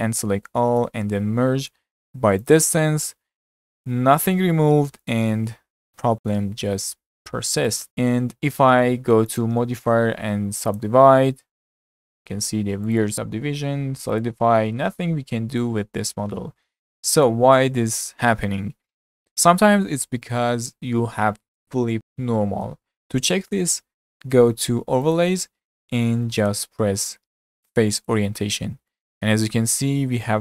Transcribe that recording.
and select all and then merge by distance. Nothing removed and problem just persists. And if I go to modifier and subdivide, you can see the weird subdivision, solidify, nothing we can do with this model. So why this happening? Sometimes it's because you have flip normal. To check this, go to overlays and just press face orientation. And as you can see, we have